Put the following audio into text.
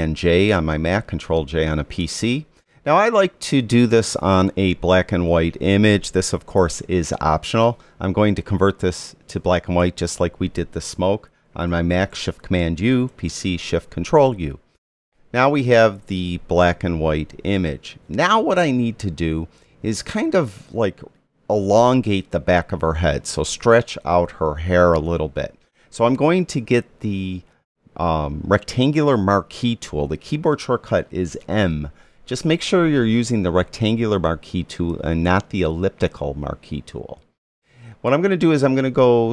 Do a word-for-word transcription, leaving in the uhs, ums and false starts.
and J on my Mac, Control J on a P C. Now I like to do this on a black and white image. This of course is optional. I'm going to convert this to black and white just like we did the smoke. On my Mac, Shift Command U, P C, Shift Control U. Now we have the black and white image. Now what I need to do is kind of like elongate the back of her head, so stretch out her hair a little bit. So I'm going to get the um, rectangular marquee tool. The keyboard shortcut is M. Just make sure you're using the rectangular marquee tool and not the elliptical marquee tool. What I'm going to do is I'm going to go